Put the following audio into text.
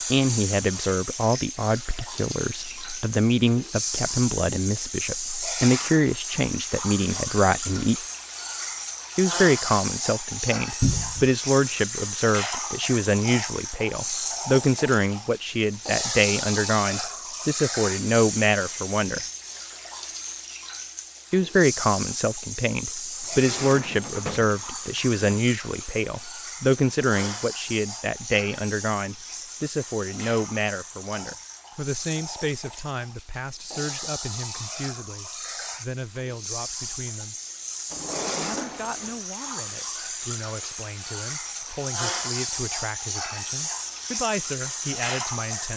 and he had observed all the odd particulars of the meeting of Captain Blood and Miss Bishop, and the curious change that meeting had wrought in each. She was very calm and self-contained, but his lordship observed that she was unusually pale, though considering what she had that day undergone, this afforded no matter for wonder. She was very calm and self-contained, but his lordship observed that she was unusually pale, though considering what she had that day undergone, this afforded no matter for wonder. For the same space of time the past surged up in him confusedly, then a veil dropped between them. "It hasn't got no water in it," Bruno explained to him, pulling his sleeve to attract his attention. "Goodbye, sir," he added to my intense